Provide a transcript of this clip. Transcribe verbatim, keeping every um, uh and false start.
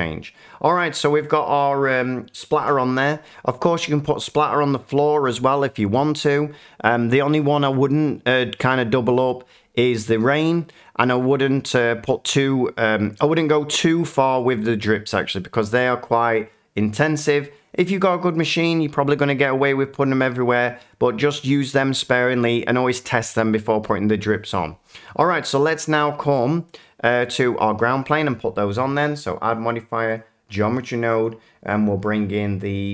change. All right, so we've got our um, splatter on there. Of course, you can put splatter on the floor as well if you want to. Um, the only one I wouldn't uh, kind of double up is the rain, and I wouldn't uh, put too, um, I wouldn't go too far with the drips actually, because they are quite intensive. If you've got a good machine, you're probably going to get away with putting them everywhere, but just use them sparingly and always test them before putting the drips on. All right, so let's now come uh, to our ground plane and put those on then. So add modifier, geometry node, and we'll bring in the